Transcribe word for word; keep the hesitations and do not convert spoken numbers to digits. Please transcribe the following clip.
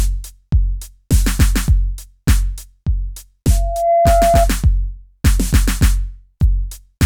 (no speech)